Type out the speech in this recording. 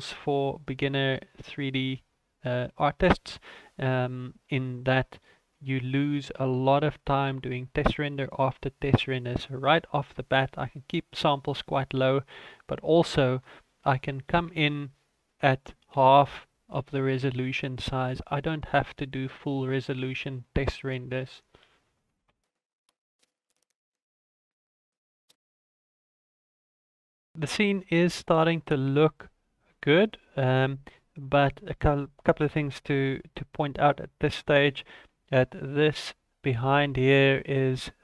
for beginner 3D artists, in that you lose a lot of time doing test render after test render. So right off the bat I can keep samples quite low, but also I can come in at half of the resolution size. I don't have to do full resolution test renders. The scene is starting to look good, but a couple of things to point out at this stage. That this behind here is